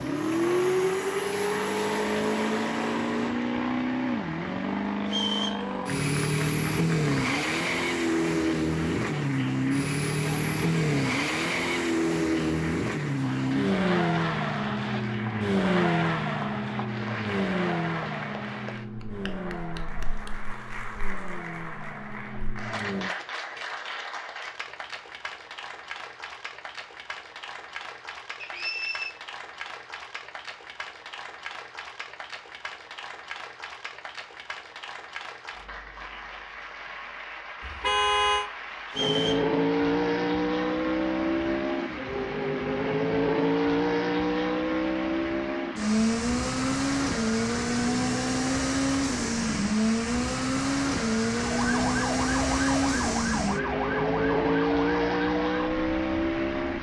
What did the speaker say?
(no speech)